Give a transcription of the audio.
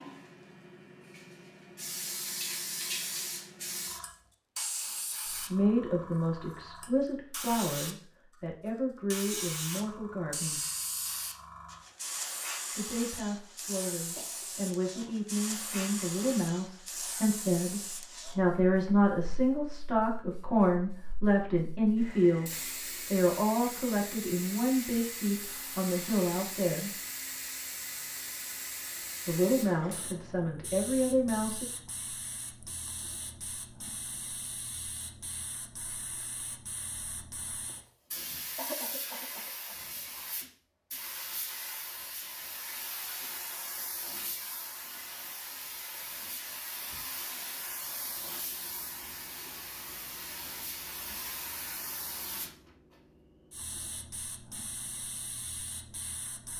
Made of the most exquisite flowers that ever grew in mortal gardens. The day passed slowly, and with the evening came the little mouse and said, "Now there is not a single stalk of corn left in any field. They are all collected in one big heap on the hill out there." The little mouse had summoned every other mouse